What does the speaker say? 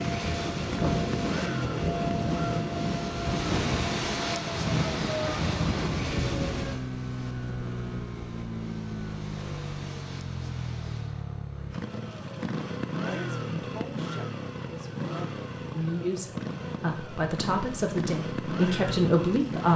By the topics of the day, we kept an oblique eye